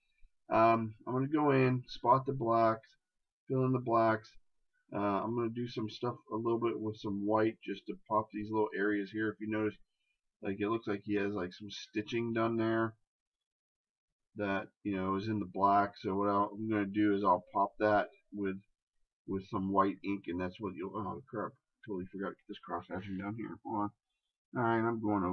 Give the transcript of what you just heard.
I'm going to go in, spot the blacks, fill in the blacks. I'm going to do some stuff a little bit with some white just to pop these little areas here. If you notice, like it looks like he has like some stitching done there that, you know, is in the black. So what I'm going to do is I'll pop that with some white ink, and that's what you'll, oh crap, totally forgot to get this cross hatching down here. Hold on. Alright, I'm going over.